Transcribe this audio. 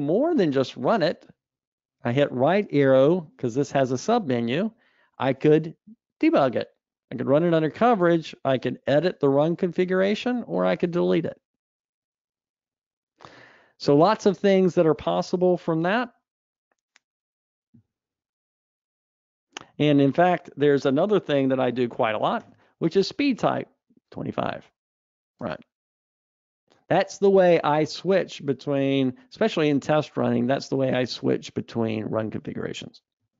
more than just run it. I hit right arrow because this has a sub menu. I could debug it. I could run it under coverage. I could edit the run configuration, or I could delete it. So lots of things that are possible from that. And in fact, there's another thing that I do quite a lot, which is speed type 25. Right. That's the way I switch between, especially in test running, that's the way I switch between run configurations.